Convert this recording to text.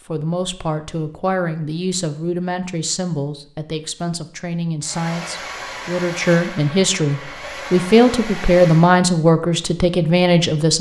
for the most part, to acquiring the use of rudimentary symbols at the expense of training in science, literature, and history. We fail to prepare the minds of workers to take advantage of this